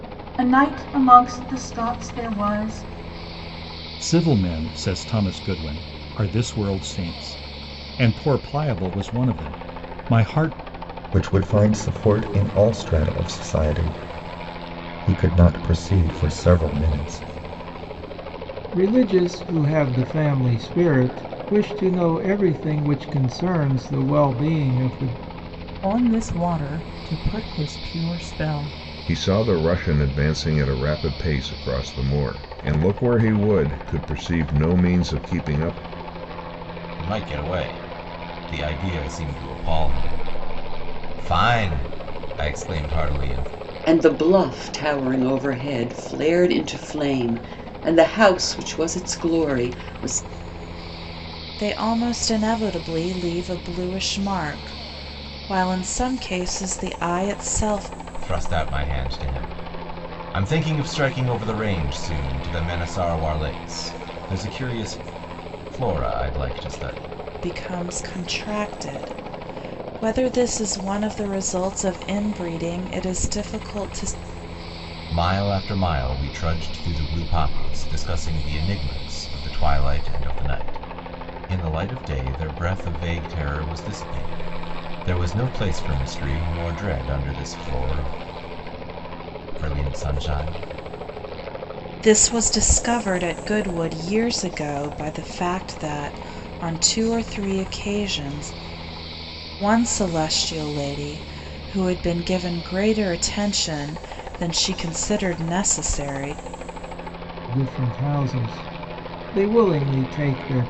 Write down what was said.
A knight amongst the Scots there was. Civil men, says Thomas Goodwin, are this world's saints, and poor Pliable was one of them. My heart, which would find support in all strata of society, he could not proceed for several minutes. Religious who have the family spirit wish to know everything which concerns the well-being of the... On this water to put his pure spell. He saw the Russian advancing at a rapid pace across the moor, and look where he would, could perceive no means of keeping up. He might get away. The idea seemed to appall him. "Fine!" I exclaimed heartily. And the bluff towering overhead flared into flame, and the house which was its glory was... They almost inevitably leave a bluish mark, while in some cases the eye itself... Thrust out my hand to him. "I'm thinking of striking over the range soon to the Manasarowar Lakes. There's a curious flora I'd like to study." Becomes contracted. Whether this is one of the results of inbreeding, it is difficult to... Mile after mile we trudged through the blue poppies, discussing the enigmas of the twilight and of the night. In the light of day their breath of vague terror was dissipated. There was no place for mystery nor dread under this floor of brilliant sunshine. This was discovered at Goodwood years ago by the fact that, on 2 or 3 occasions, one celestial lady, who had been given greater attention than she considered necessary, different houses, they willingly take their